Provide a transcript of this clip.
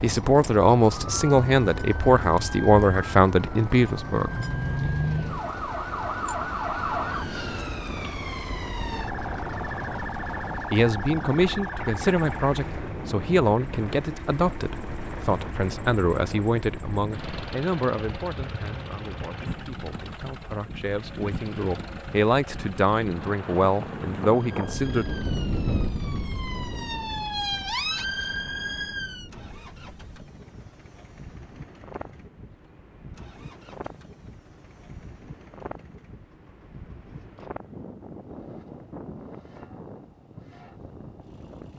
He supported almost single-handed a poorhouse the order had founded in Petersburg. He has been commissioned to consider my project so he alone can get it adopted, thought Prince Andrew as he waited among a number of important and unimportant people in Count Arakcheyev's waiting room. He liked to dine and drink well, and though he considered